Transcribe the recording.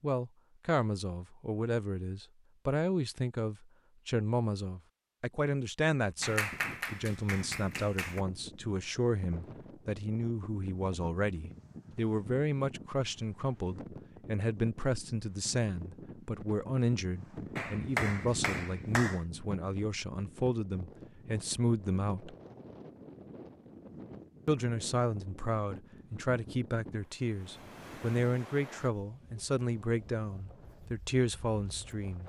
Well, Karamazov, or whatever it is. But I always think of Chernomazov. I quite understand that, sir. The gentleman snapped out at once to assure him that he knew who he was already. They were very much crushed and crumpled, and had been pressed into the sand, but were uninjured, and even rustled like new ones when Alyosha unfolded them and smoothed them out. Children are silent and proud, and try to keep back their tears. When they are in great trouble and suddenly break down, their tears fall in streams.